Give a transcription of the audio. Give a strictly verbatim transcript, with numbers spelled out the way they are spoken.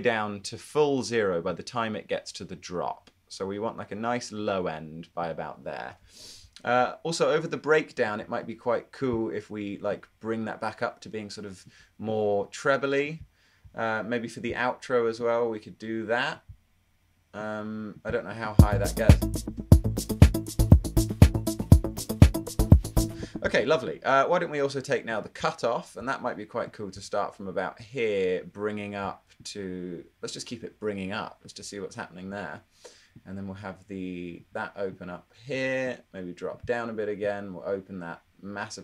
down to full zero by the time it gets to the drop. So we want like a nice low end by about there. Uh, also, over the breakdown, it might be quite cool if we like bring that back up to being sort of more trebly. Uh, maybe for the outro as well, we could do that. Um, I don't know how high that goes. Okay, lovely. Uh, why don't we also take now the cutoff, and that might be quite cool to start from about here, bringing up to, let's just keep it bringing up, just to see what's happening there. And then we'll have the that open up here, maybe drop down a bit again, we'll open that massive